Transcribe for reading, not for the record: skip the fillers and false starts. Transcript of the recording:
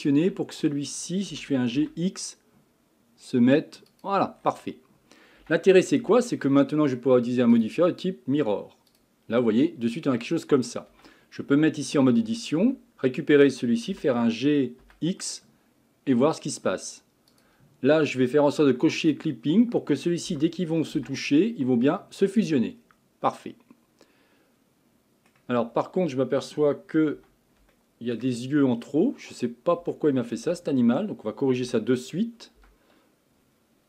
pour que celui-ci, si je fais un GX, se mette... Voilà, parfait. L'intérêt, c'est quoi? C'est que maintenant, je vais pouvoir utiliser un modifier de type mirror. Là, vous voyez, de suite, on a quelque chose comme ça. Je peux mettre ici en mode édition, récupérer celui-ci, faire un GX et voir ce qui se passe. Là, je vais faire en sorte de cocher clipping pour que celui-ci, dès qu'ils vont se toucher, ils vont bien se fusionner. Parfait. Alors, par contre, je m'aperçois qu'il y a des yeux en trop. Je ne sais pas pourquoi il m'a fait ça, cet animal. Donc, on va corriger ça de suite.